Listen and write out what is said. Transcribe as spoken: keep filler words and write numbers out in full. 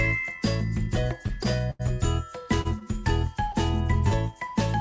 (no speech)